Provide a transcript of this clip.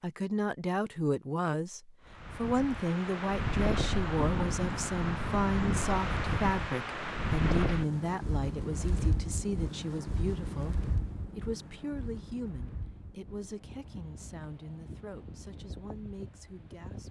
I could not doubt who it was. For one thing, the white dress she wore was of some fine, soft fabric, and even in that light it was easy to see that she was beautiful. It was purely human. It was a kecking sound in the throat, such as one makes who gasps